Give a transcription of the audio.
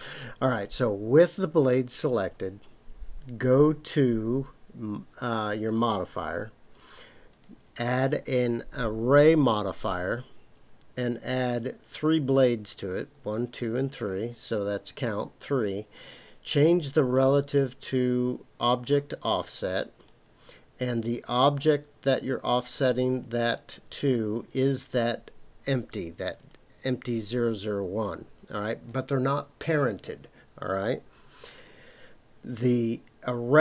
All right, so with the blade selected, go to your modifier, add an array modifier, and add 3 blades to it, 1, 2, and 3, so that's count 3. Change the relative to object offset, and the object that you're offsetting that to is that empty 001. All right, but they're not parented. All right, the array